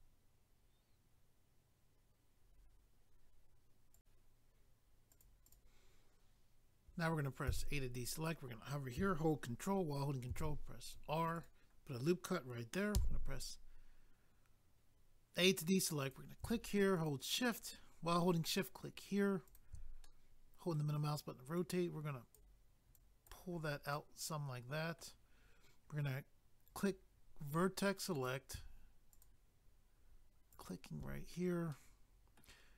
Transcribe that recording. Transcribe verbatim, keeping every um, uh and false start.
Now we're going to press A to deselect. We're going to hover here, hold Control. While holding Control, press R. Put a loop cut right there. We're going to press A to deselect. We're going to click here, hold Shift. While holding Shift, click here. Holding the middle mouse button to rotate. We're going to pull that out some like that. We're going to click Vertex Select. Clicking right here.